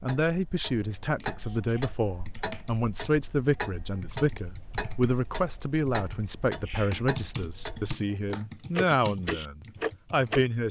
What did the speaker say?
and there he pursued his tactics of the day before, and went straight to the vicarage and its vicar, with a request to be allowed to inspect the parish registers. "To see him? Now and then. I've been here